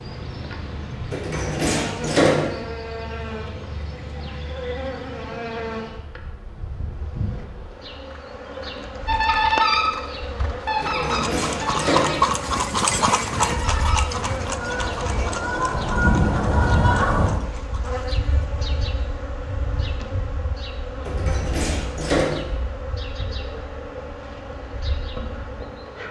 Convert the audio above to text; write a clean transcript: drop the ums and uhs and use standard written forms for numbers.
(no speech)